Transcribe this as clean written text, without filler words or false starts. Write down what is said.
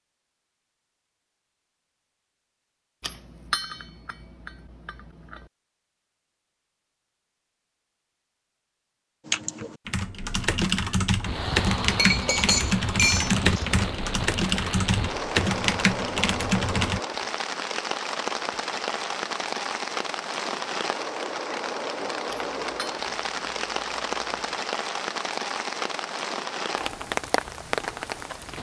(no speech)